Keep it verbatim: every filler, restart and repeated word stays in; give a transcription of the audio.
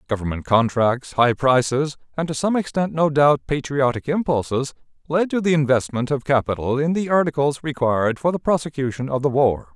Government contracts, high prices, and to some extent no doubt patriotic impulses led to the investment of capital in the articles required for the prosecution of the war.